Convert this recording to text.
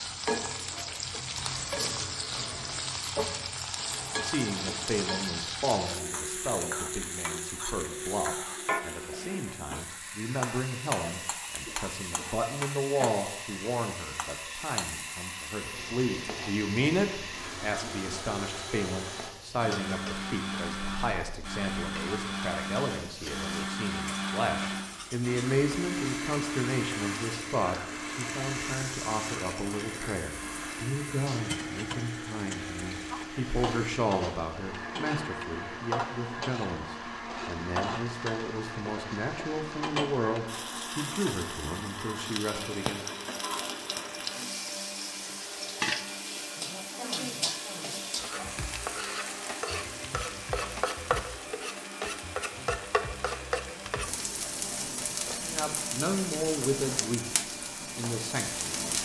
Seeing that Phelan was falling under the spell of the big man's superb bluff, and at the same time remembering Helen and pressing the button in the wall to warn her that time had come for her to flee. "Do you mean it?" asked the astonished Phelan, sizing up the feat as the highest example of aristocratic elegance he had ever seen in the flesh. In the amazement and consternation of this thought, he found time to offer up a little prayer. "Dear God, make him kind to me." He pulled her shawl about her, masterfully, yet with gentleness, and then, as though it was the most natural thing in the world, he drew her to him until she rested against him. No more withered wreaths in the sanctuary